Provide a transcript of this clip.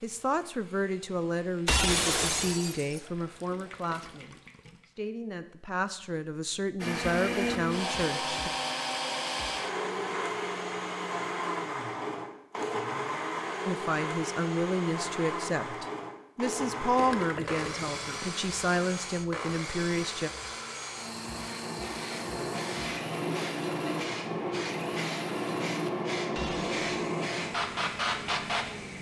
His thoughts reverted to a letter received the preceding day from a former classmate, stating that the pastorate of a certain desirable town church signified his unwillingness to accept. Mrs. Palmer began talking, but she silenced him with an imperious gesture.